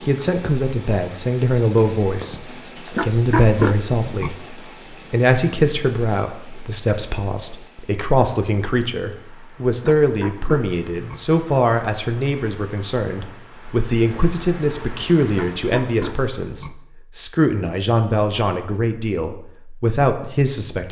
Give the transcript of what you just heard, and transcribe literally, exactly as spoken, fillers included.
He had sent Cosette to bed, saying to her in a low voice, "Get into bed very softly." And as he kissed her brow, the steps paused. A cross-looking creature, who was thoroughly permeated, so far as her neighbors were concerned, with the inquisitiveness peculiar to envious persons, scrutinized Jean Valjean a great deal, without his suspecting